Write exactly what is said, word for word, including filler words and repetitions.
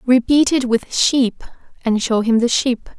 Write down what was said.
Repeat it with sheep and show him the sheep.